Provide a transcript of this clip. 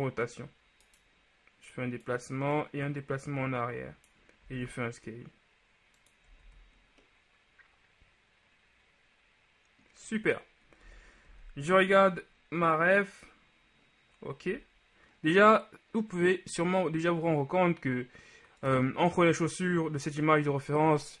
rotation. Je fais un déplacement et un déplacement en arrière. Et je fais un scale. Super. Je regarde ma ref. Ok. Déjà, vous pouvez sûrement déjà vous rendre compte que entre les chaussures de cette image de référence